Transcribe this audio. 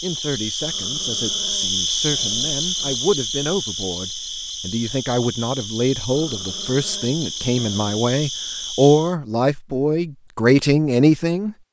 In 30 seconds, as it seemed certain then, I would have been overboard. And do you think I would not have laid hold of the first thing that came in my way? Oar, life buoy, grating, anything?